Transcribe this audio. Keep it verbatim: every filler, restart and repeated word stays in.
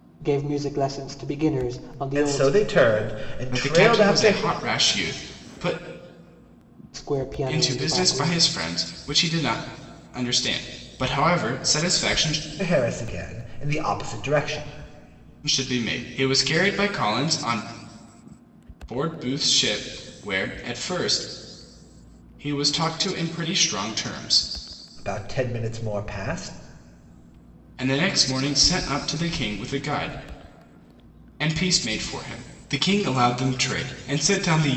gave music lessons to beginners on the and old... And so they turned and but trailed the after... a hot rash youth, put square piano into business by his friends, which he did not understand. But however, satisfaction to Harris again, in the opposite direction, should be made. He was carried by Collins on board Booth's ship, where, at first, he was talked to in pretty strong terms. About ten minutes more passed, and the next morning sent up to the king with a guide, and peace made for him. The king allowed them trade, and set down the